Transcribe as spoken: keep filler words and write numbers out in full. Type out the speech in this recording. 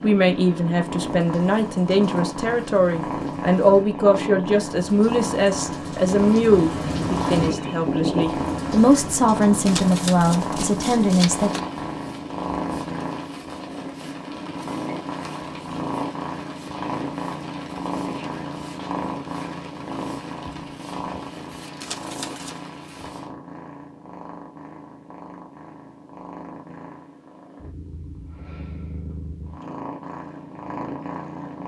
We may even have to spend the night in dangerous territory, and all because you're just as moodless as, as a mule, he finished helplessly. The most sovereign symptom of love is a tenderness that...